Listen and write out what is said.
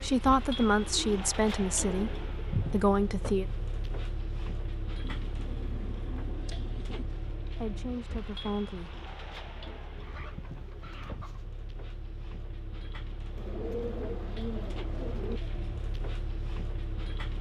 She thought that the months she had spent in the city, the going to theater, had changed her profoundly.